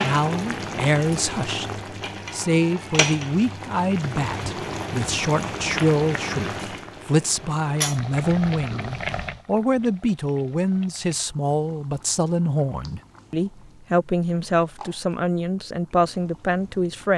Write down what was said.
All air is hushed, save for the weak-eyed bat with short, shrill shriek flits by on leathern wing, or where the beetle winds his small but sullen horn. Helping himself to some onions and passing the pan to his friend.